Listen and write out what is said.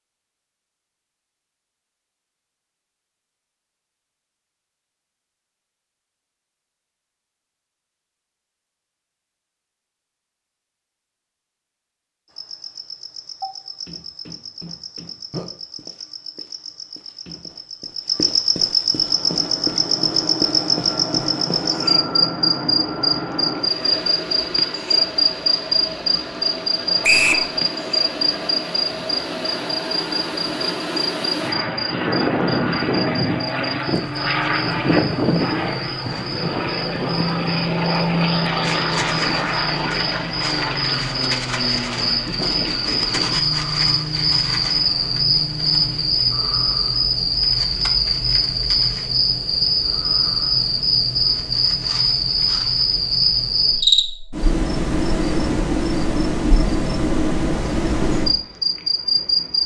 (no speech)